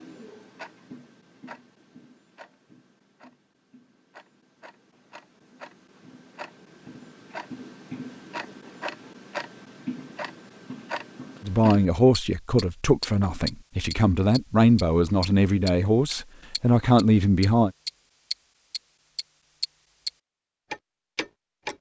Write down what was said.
Buying a horse you could have took for nothing. If you come to that, Rainbow is not an everyday horse, and I can't leave him behind.